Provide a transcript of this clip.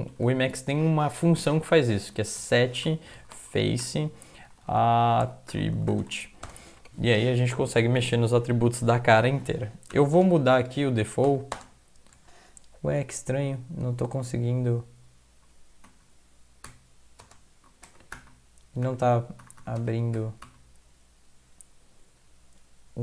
O Emacs tem uma função que faz isso, que é set face attribute. E aí a gente consegue mexer nos atributos da cara inteira. Eu vou mudar aqui o default. Ué, que estranho, não tô conseguindo. Não tá abrindo